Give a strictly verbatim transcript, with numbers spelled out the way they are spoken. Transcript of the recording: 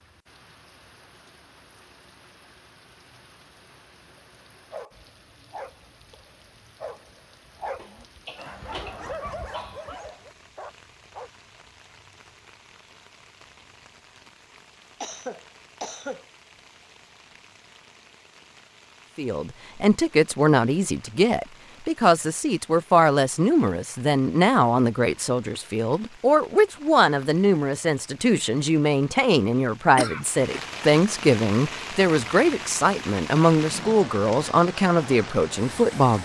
Field, and tickets were not easy to get because the seats were far less numerous than now on the Great Soldiers Field, or which one of the numerous institutions you maintain in your private city. Thanksgiving, there was great excitement among the schoolgirls on account of the approaching football